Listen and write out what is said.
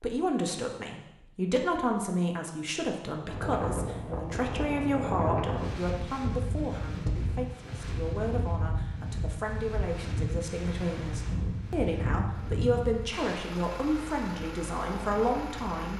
But you understood me. You did not answer me as you should have done because, in the treachery of your heart, you had planned beforehand to be faithless to your word of honour and to the friendly relations existing between us. Clearly now that you have been cherishing your unfriendly design for a long time,